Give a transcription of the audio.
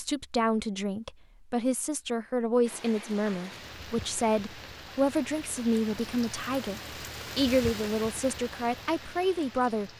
stooped down to drink, but his sister heard a voice in its murmur, which said, "Whoever drinks of me will become a tiger." Eagerly the little sister cried, "I pray thee, brother,